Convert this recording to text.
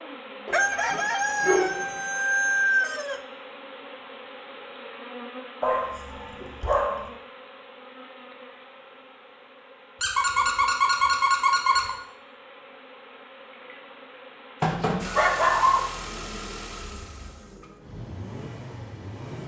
(no speech)